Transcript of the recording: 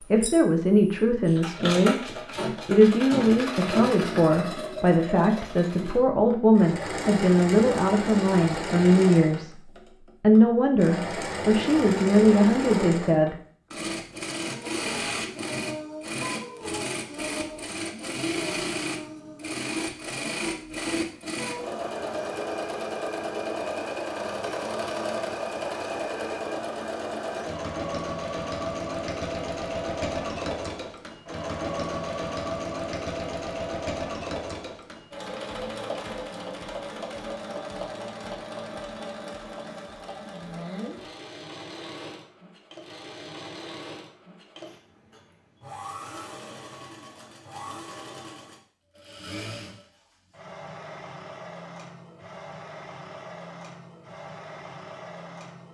If there was any truth in the story, it is easily accounted for by the fact that the poor old woman had been a little out of her mind for many years. And no wonder, for she was nearly 100, they said.